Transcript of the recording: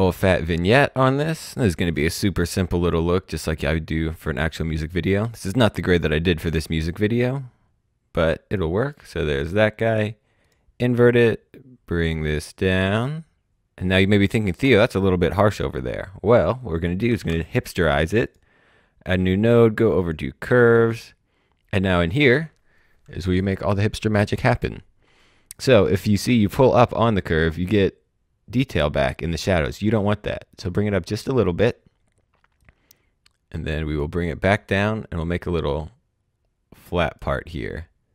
full fat vignette on this. This is going to be a super simple little look, just like I would do for an actual music video. This is not the grade that I did for this music video, but it'll work. So there's that guy. Invert it, bring this down. And now you may be thinking, Theo, that's a little bit harsh over there. Well, what we're going to do is going to hipsterize it. Add a new node, go over to curves. And now in here is where you make all the hipster magic happen. So if you see you pull up on the curve, you get detail back in the shadows. You don't want that. So bring it up just a little bit. And then we will bring it back down and we'll make a little flat part here.